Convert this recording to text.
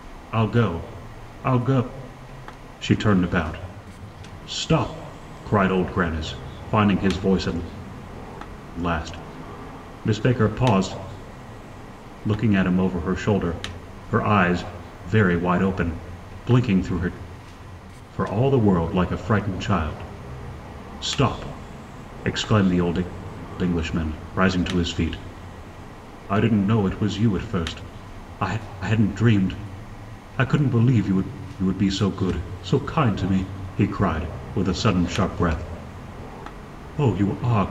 I'll go. I'll go." She turned about. "Stop!" cried Old Grannis, finding his voice at last. Miss Baker paused, looking at him over her shoulder, her eyes very wide open, blinking through her, for all the world like a frightened child. "Stop!" exclaimed the old Englishman, rising to his feet. "I didn't know it was you at first. I hadn't dreamed. I couldn't believe you would be so good, so kind to me," he cried, with a sudden sharp breath. "Oh, you are